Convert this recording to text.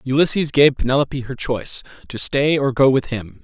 Ulysses gave Penelope her choice, to stay or go with him.